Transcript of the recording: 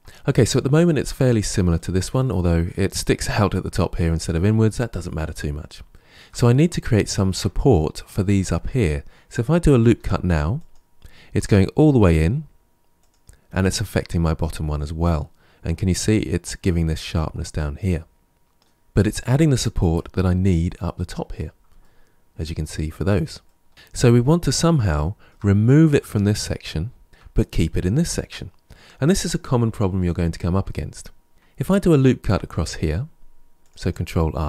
Okay, so at the moment it's fairly similar to this one, although it sticks out at the top here instead of inwards. That doesn't matter too much. So I need to create some support for these up here. So if I do a loop cut now, it's going all the way in, and it's affecting my bottom one as well. And can you see it's giving this sharpness down here? But it's adding the support that I need up the top here, as you can see for those. So we want to somehow remove it from this section, but keep it in this section. And this is a common problem you're going to come up against. If I do a loop cut across here, so Control